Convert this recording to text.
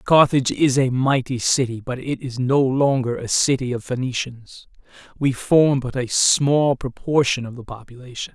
Carthage is a mighty city, but it is no longer a city of Phoenicians. We form but a small proportion of the population.